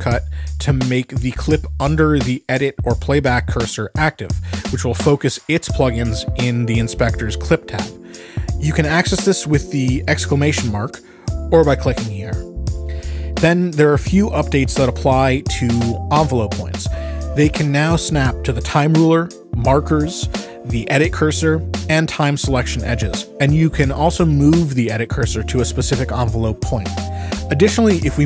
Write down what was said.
shortcut to make the clip under the edit or playback cursor active, which will focus its plugins in the inspector's clip tab. You can access this with the exclamation mark or by clicking here. Then there are a few updates that apply to envelope points. They can now snap to the time ruler, markers, the edit cursor, and time selection edges, and you can also move the edit cursor to a specific envelope point. Additionally, if we